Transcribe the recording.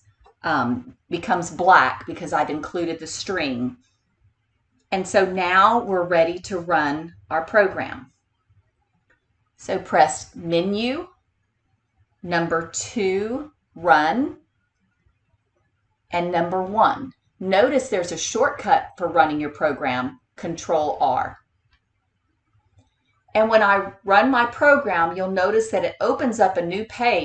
becomes black because I've included the string. And so now we're ready to run our program. So press Menu, number 2, Run, and number 1. Notice there's a shortcut for running your program, Control-R. And when I run my program, you'll notice that it opens up a new page